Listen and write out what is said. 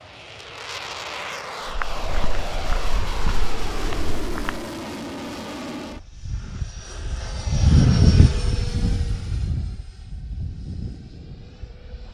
(no speech)